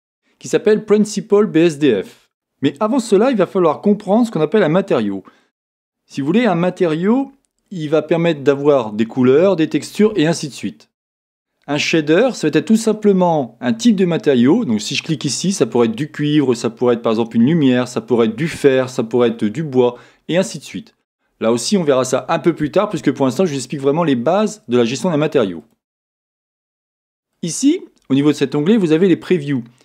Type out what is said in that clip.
qui s'appelle Principal BSDF. Mais avant cela, il va falloir comprendre ce qu'on appelle un matériau. Si vous voulez, un matériau, il va permettre d'avoir des couleurs, des textures et ainsi de suite. Un shader, ça va être tout simplement un type de matériau. Donc si je clique ici, ça pourrait être du cuivre, ça pourrait être par exemple une lumière, ça pourrait être du fer, ça pourrait être du bois, et ainsi de suite. Là aussi, on verra ça un peu plus tard, puisque pour l'instant, je vous explique vraiment les bases de la gestion d'un matériau. Ici, au niveau de cet onglet, vous avez les previews.